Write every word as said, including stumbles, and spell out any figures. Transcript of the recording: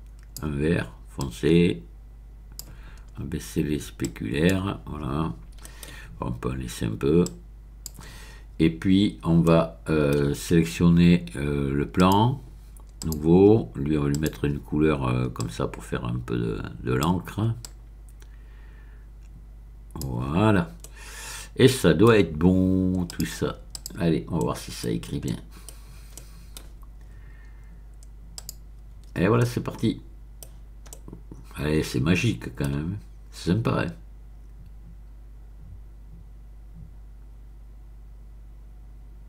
un vert foncé, un B C V spéculaire, voilà, on peut en laisser un peu, et puis on va euh, sélectionner euh, le plan nouveau, lui on va lui mettre une couleur euh, comme ça pour faire un peu de, de l'encre, voilà, et ça doit être bon tout ça. Allez, on va voir si ça écrit bien. Et voilà, c'est parti. Allez, c'est magique quand même. C'est sympa. Hein.